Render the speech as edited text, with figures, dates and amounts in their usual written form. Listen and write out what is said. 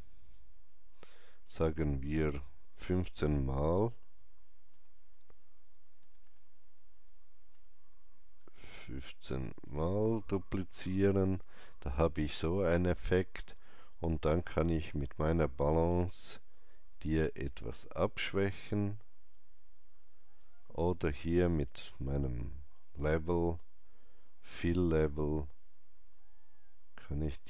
sagen wir 15 mal 15 mal duplizieren. Da habe ich so einen Effekt und dann kann ich mit meiner Balance dir etwas abschwächen oder hier mit meinem Level, Fill Level, kann ich